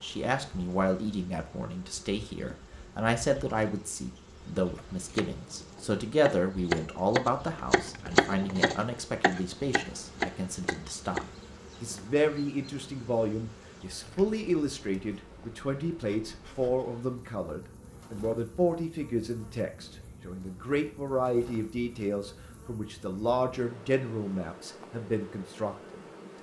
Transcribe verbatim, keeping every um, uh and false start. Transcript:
She asked me while eating that morning to stay here, and I said that I would see, though with misgivings. So together we went all about the house, and finding it unexpectedly spacious, I consented to stop. This very interesting volume is fully illustrated with twenty plates, four of them colored, and more than forty figures in the text, showing the great variety of details from which the larger general maps have been constructed.